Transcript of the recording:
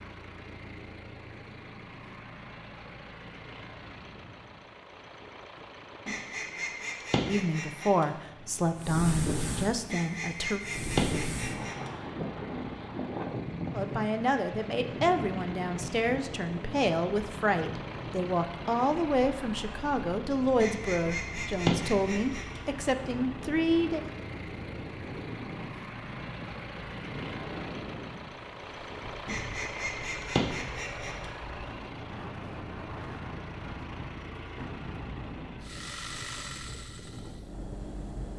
The evening before slept on. Just then, a followed by another that made everyone downstairs turn pale with fright. They walked all the way from Chicago to Lloydsboro, Jones told me, accepting 3 days.